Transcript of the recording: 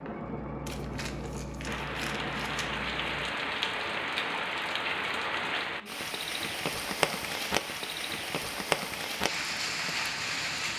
(no speech)